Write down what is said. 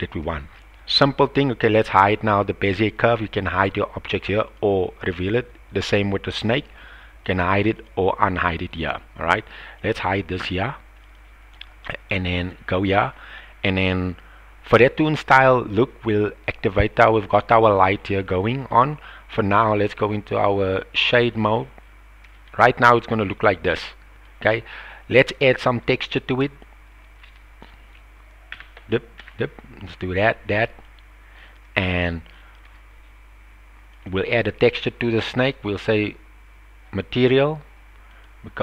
that we want. Simple thing. Okay, let's hide now the Bezier curve. You can hide your object here or reveal it. The same with the snake. You can hide it or unhide it here. Alright, let's hide this here and then go here, and then for that toon style look, we'll activate our, we've got our light here going on. For now, let's go into our shade mode. Right now it's going to look like this. Okay, let's add some texture to it. Let's do that, and we'll add a texture to the snake. We'll say material,